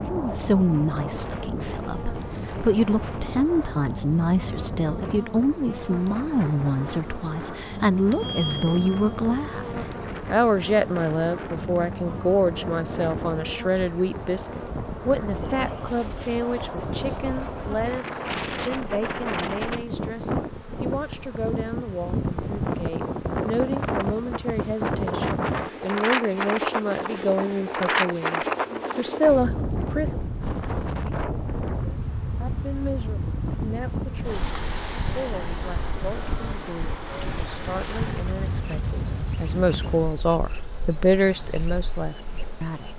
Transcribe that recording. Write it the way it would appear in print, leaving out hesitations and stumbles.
So nice-looking, Philip. But you'd look 10 times nicer still if you'd only smile once or twice and look as though you were glad." "Hours yet, my love, before I can gorge myself on a shredded wheat biscuit." "Wouldn't a fat club sandwich with chicken, lettuce, thin bacon and mayonnaise dressing?" He watched her go down the walk and through the gate, noting her momentary hesitation and wondering where she might be going in such a wind. "Prissy," he said, "I've been miserable, and that's the truth." The quarrel was like a bolt from the blue. It was startling and unexpected, as most quarrels are, the bitterest and most lasting.